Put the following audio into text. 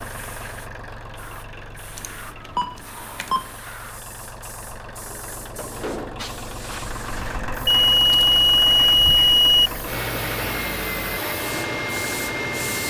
(no speech)